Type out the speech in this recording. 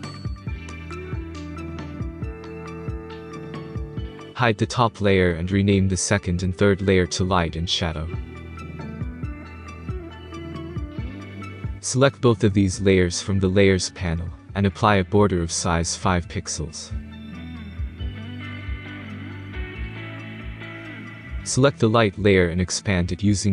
Hide the top layer and rename the second and third layer to light and shadow. Select both of these layers from the Layers panel, and apply a border of size 5 pixels. Select the light layer and expand it using